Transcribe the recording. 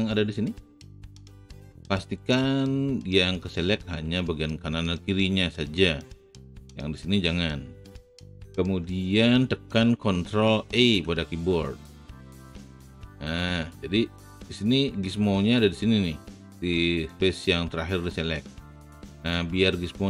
yang ada di sini. Pastikan yang keselect hanya bagian kanan dan kirinya saja. Yang di sini jangan. Kemudian tekan Ctrl A pada keyboard. Nah, jadi di sini gizmo-nya ada di sini nih, di space yang terakhir di select. Nah, biar gizmo